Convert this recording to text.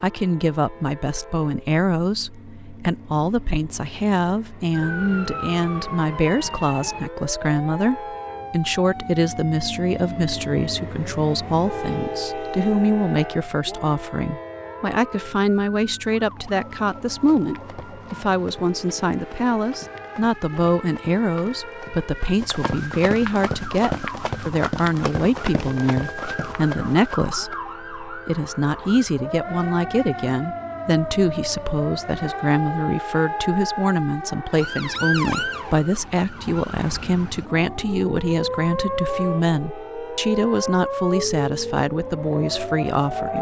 I can give up my best bow and arrows and all the paints I have and my bear's claws necklace, grandmother. In short, it is the mystery of mysteries who controls all things, to whom you will make your first offering. Why, I could find my way straight up to that cot this moment, if I was once inside the palace. Not the bow and arrows, but the paints will be very hard to get, for there are no white people near. And the necklace, it is not easy to get one like it again. Then, too, he supposed that his grandmother referred to his ornaments and playthings only. By this act you will ask him to grant to you what he has granted to few men. Cheetah was not fully satisfied with the boy's free offering.